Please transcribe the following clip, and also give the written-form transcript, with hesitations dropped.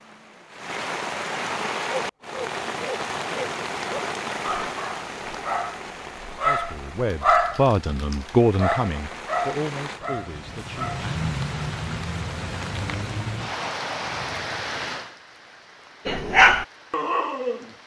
Oswald, Webb, Varden and Gordon Cumming were almost always the chief.